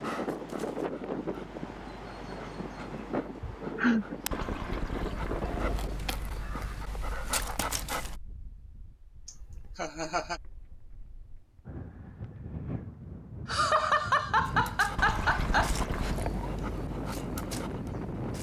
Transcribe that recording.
(no speech)